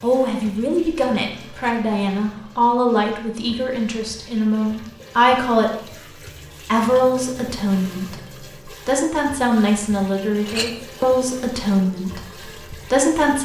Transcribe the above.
Oh, have you really begun it? Cried Diana, all alight with eager interest in a moment. I call it Averil's Atonement. Doesn't that sound nice and alliterative? Averil's Atonement. Doesn't that